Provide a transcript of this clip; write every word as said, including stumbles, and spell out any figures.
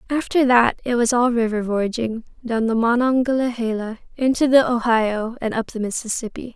After that, it was all river voyaging, down the Monongahela, into the Ohio, and up the Mississippi.